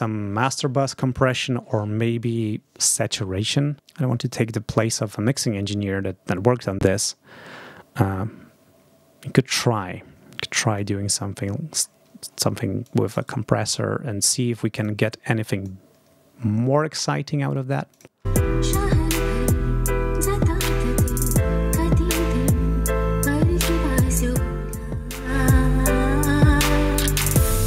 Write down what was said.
some master bus compression or maybe saturation. I want to take the place of a mixing engineer that worked on this. You could try doing something with a compressor and see if we can get anything more exciting out of that.